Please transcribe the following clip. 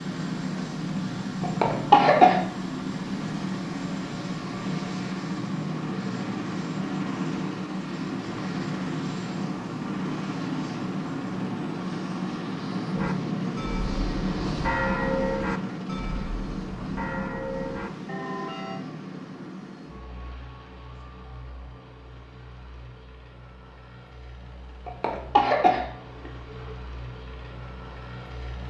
(no speech)